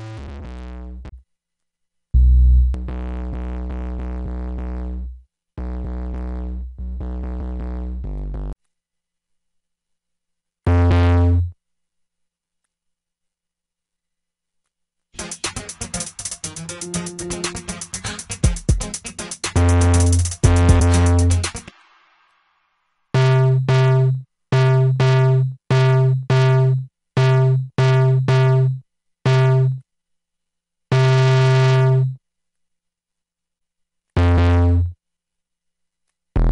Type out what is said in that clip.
(no speech)